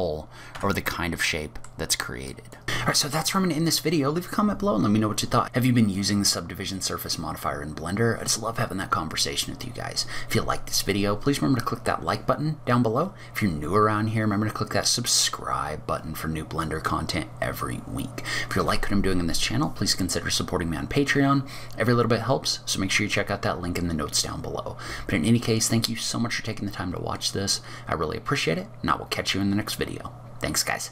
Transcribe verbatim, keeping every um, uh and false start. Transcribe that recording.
or the kind of shape that's created. Alright, so that's where I'm going to end this video. Leave a comment below and let me know what you thought. Have you been using the subdivision surface modifier in Blender? I just love having that conversation with you guys. If you like this video, please remember to click that like button down below. If you're new around here, remember to click that subscribe button for new Blender content every week. If you like what I'm doing in this channel, please consider supporting me on Patreon. Every little bit helps, so make sure you check out that link in the notes down below. But in any case, thank you so much for taking the time to watch this. I really appreciate it, and I will catch you in the next video. Thanks, guys.